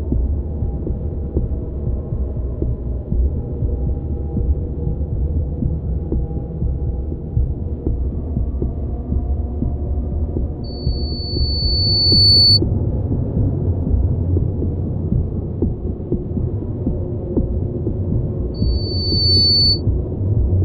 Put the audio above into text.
(no speech)